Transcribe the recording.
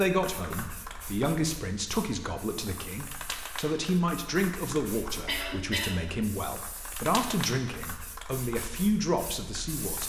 They got home, the youngest prince took his goblet to the king so that he might drink of the water which was to make him well. But after drinking only a few drops of the seawater,